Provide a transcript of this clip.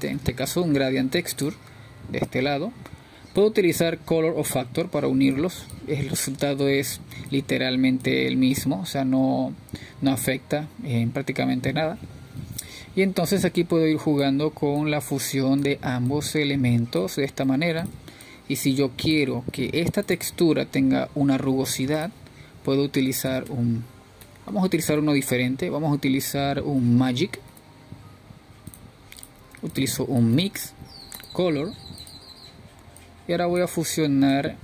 en este caso un gradient texture de este lado. Puedo utilizar color o factor para unirlos. El resultado es literalmente el mismo, o sea, no afecta en prácticamente nada. Y entonces aquí puedo ir jugando con la fusión de ambos elementos de esta manera. Y si yo quiero que esta textura tenga una rugosidad, puedo utilizar vamos a utilizar uno diferente. Vamos a utilizar un Magic. Utilizo un Mix Color. Y ahora voy a fusionar